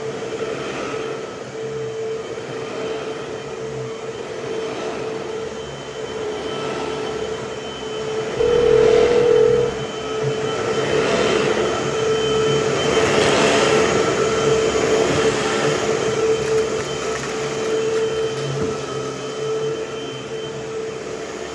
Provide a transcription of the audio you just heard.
(no speech)